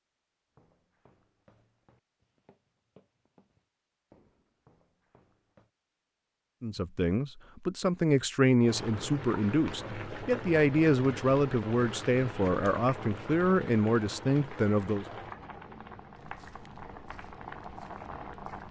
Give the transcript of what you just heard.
Of things, but something extraneous and superinduced. Yet the ideas which relative words stand for are often clearer and more distinct than of those.